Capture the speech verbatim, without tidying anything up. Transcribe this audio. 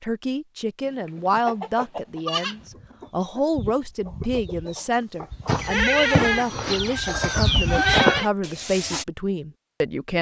turkey, chicken, and wild duck at the ends, a whole roasted pig in the centre, and more than enough delicious accompaniments to cover the spaces between. "You can't